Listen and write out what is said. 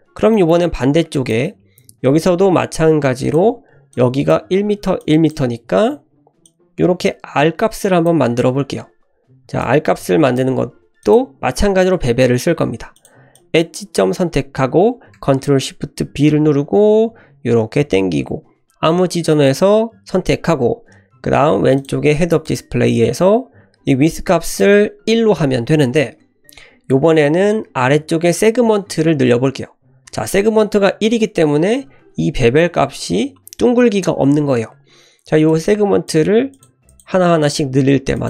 그럼 이번엔 반대쪽에 여기서도 마찬가지로 여기가 1m, 1m니까 이렇게 R값을 한번 만들어 볼게요. 자, R값을 만드는 것도 마찬가지로 베벨을 쓸 겁니다. 엣지점 선택하고 Ctrl Shift B를 누르고 이렇게 당기고 아무 지점에서 선택하고 그 다음 왼쪽에 헤드업 디스플레이에서 이 위스 값을 1로 하면 되는데 요번에는 아래쪽에 세그먼트를 늘려볼게요. 자, 세그먼트가 1이기 때문에 이 베벨 값이 둥글기가 없는 거예요. 자, 요 세그먼트를 하나하나씩 늘릴 때마다